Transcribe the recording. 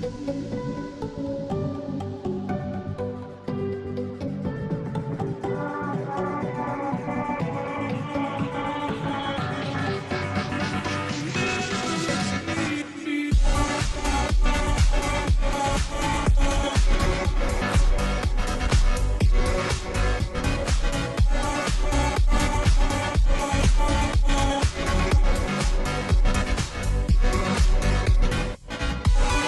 (no speech)